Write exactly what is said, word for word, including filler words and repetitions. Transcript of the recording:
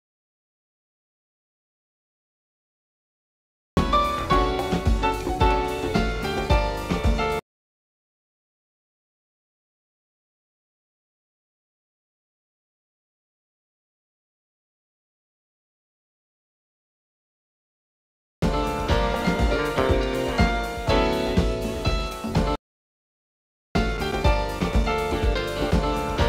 (no speech)